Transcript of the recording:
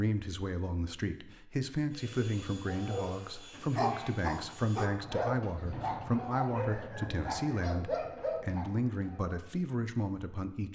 reamed his way along the street, his fancy flitting from grain to hogs, from hogs to banks, from banks to Iwater, from Iwater to Tennessee land, and lingering but a feverish moment upon each